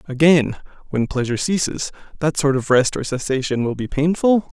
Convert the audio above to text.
Again, when pleasure ceases, that sort of rest or cessation will be painful